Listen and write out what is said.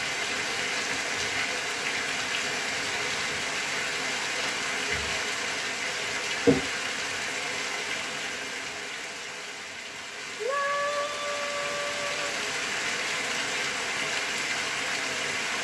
(no speech)